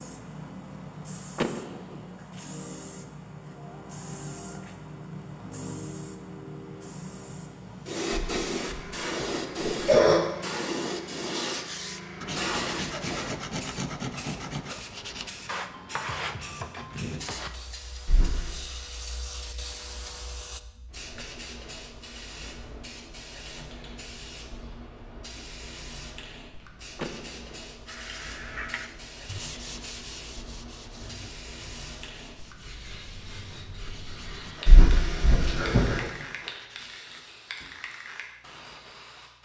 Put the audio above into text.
(no speech)